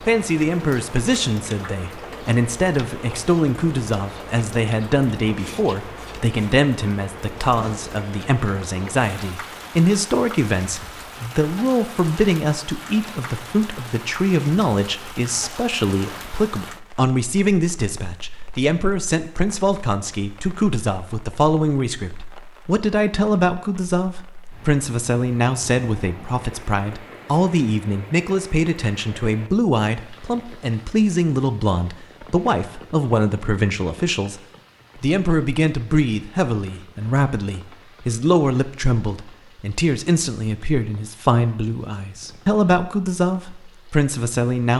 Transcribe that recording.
"Fancy the Emperor's position," said they, and instead of extolling Kutuzov as they had done the day before, they condemned him as the cause of the Emperor's anxiety. In historic events, the rule forbidding us to eat of the fruit of the tree of knowledge is specially applicable. On receiving this dispatch, the Emperor sent Prince Volkonsky to Kutuzov with the following rescript. "What did I tell about Kutuzov?" Prince Vasily now said with a prophet's pride. All the evening, Nicholas paid attention to a blue-eyed, plump and pleasing little blonde, the wife of one of the provincial officials. The Emperor began to breathe heavily and rapidly. His lower lip trembled, and tears instantly appeared in his fine blue eyes. "Tell about Kutuzov?" Prince Vasily now